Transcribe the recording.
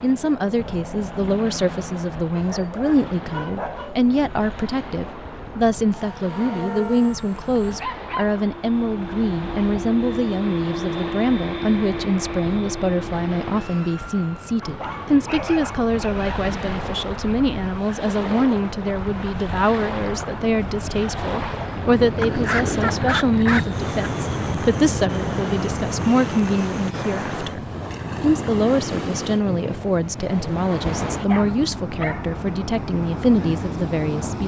In some other cases, the lower surfaces of the wings are brilliantly colored and yet are protective. Thus in Thecla ruby the wings when closed are of an emerald green and resemble the young leaves of the bramble on which in spring this butterfly may often be seen seated. Conspicuous colors are likewise beneficial to many animals as a warning to their would-be devourers that they are distasteful, or that they possess some special means of defense, but this subject will be discussed more conveniently hereafter. Since the lower surface generally affords to entomologists the more useful character for detecting the affinities of the various species.